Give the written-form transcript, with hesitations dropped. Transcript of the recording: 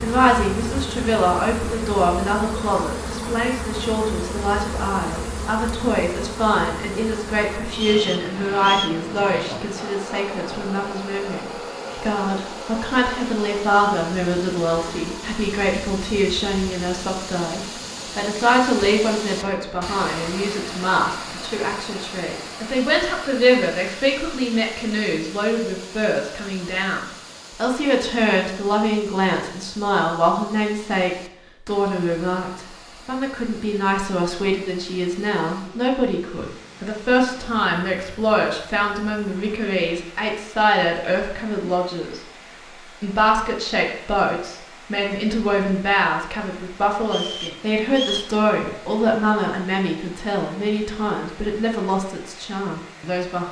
Rising, Mrs. Travilla opened the door of another closet, displaying to the Chorltons' delighted eyes other toys as fine and in as great profusion and variety as though she considered sacred to her mother's memory. God, our kind Heavenly Father, murmured little Elsie, happy grateful tears shining in her soft eyes. They decided to leave one of their boats behind and use it to mast the 2 action trees. As they went up the river, they frequently met canoes loaded with furs coming down. Elsie returned the loving glance and smile while her namesake daughter remarked, "Mother couldn't be nicer or sweeter than she is now. Nobody could." For the first time their explorers found among the Rickaree's 8-sided earth-covered lodges and basket-shaped boats made of interwoven boughs covered with buffalo skin. They had heard the story, all that Mama and Mammy could tell, many times, but it never lost its charm. Those behind